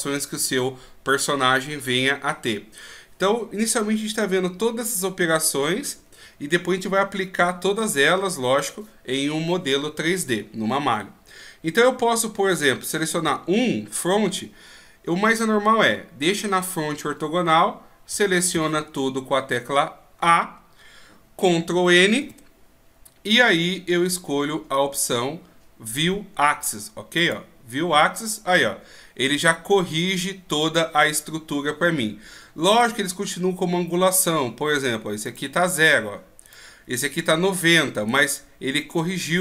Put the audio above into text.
que o seu personagem venha a ter. Então, inicialmente a gente está vendo todas essas operações e depois a gente vai aplicar todas elas, lógico, em um modelo 3D, numa malha. Então eu posso, por exemplo, selecionar um front. O mais normal é, deixa na front ortogonal, seleciona tudo com a tecla A, Ctrl N, e aí eu escolho a opção View Axis, ok? Ó, View Axis, aí ó, ele já corrige toda a estrutura para mim. Lógico que eles continuam como angulação, por exemplo, ó, esse aqui tá 0, ó, esse aqui tá 90, mas ele corrigiu